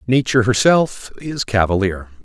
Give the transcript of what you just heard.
Nature herself is cavalier.